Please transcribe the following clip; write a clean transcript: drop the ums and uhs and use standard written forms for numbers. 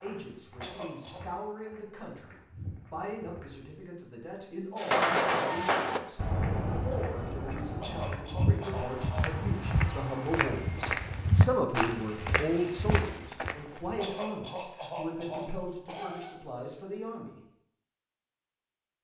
Ages were seen scouring the country, buying up the certificates of the debt in all conceivable forms. Or they were using talent to bring the knowledge of reach the humble ranks, some of whom were old soldiers or quiet farmers who had been compelled to furnish supplies for the army.